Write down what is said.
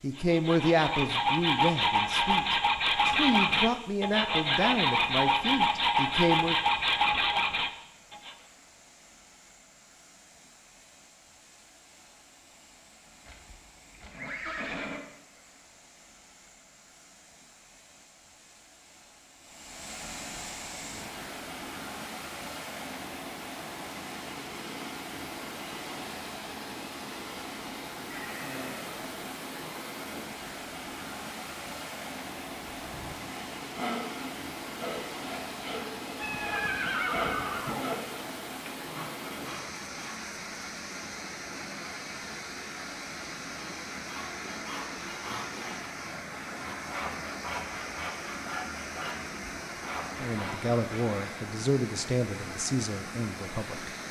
He came where the apples grew red and sweet. Tree, drop me an apple down at my feet. He came where... The Gallic War had deserted the standard of the Caesar and Republic.